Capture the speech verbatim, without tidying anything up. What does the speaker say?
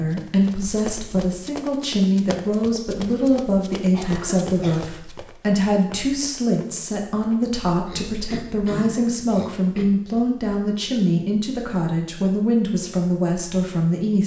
and possessed but a single chimney that rose but little above the apex of the roof, and had two slits set on the top to protect the rising smoke from being blown down the chimney into the cottage when the wind was from the west or from the east.